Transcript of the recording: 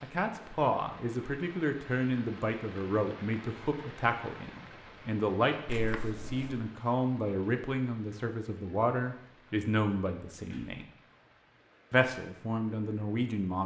A cat's paw is a particular turn in the bight of a rope made to hook a tackle in, and the light air perceived in a calm by a rippling on the surface of the water is known by the same name. Vessel formed on the Norwegian model